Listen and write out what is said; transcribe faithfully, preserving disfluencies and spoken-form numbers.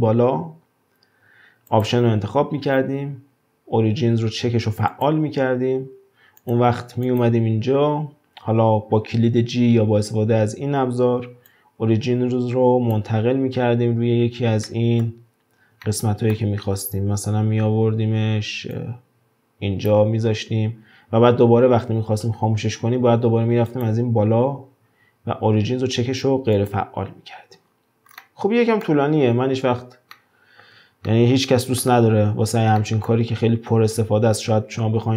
بالا آپشن رو انتخاب میکردیم، اوریجینز رو چکش رو فعال میکردیم، اون وقت می اومدیم اینجا، حالا با کلید جی یا با استفاده از این ابزار اوریجینز رو منتقل میکردیم روی یکی از این قسمت هایی که میخواستیم. مثلا می آوردیمش اینجا میذاشتیم و بعد دوباره وقتی میخواستیم خاموشش کنیم باید دوباره میرفتیم از این بالا و اوریجینز رو چکش رو غیر فعال میکردیم. خب یکم طولانیه، من هیچ وقت یعنی هیچ کس دوست نداره واسه همچین کاری که خیلی پر استفاده است. شاید شما بخواید